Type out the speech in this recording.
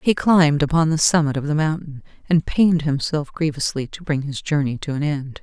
He climbed upon the summit of the mountain, and pained himself grievously to bring his journey to an end.